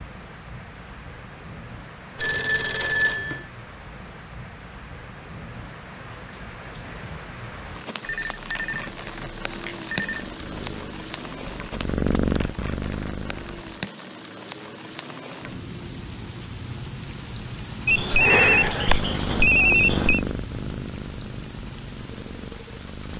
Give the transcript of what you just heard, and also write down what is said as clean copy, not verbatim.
(no speech)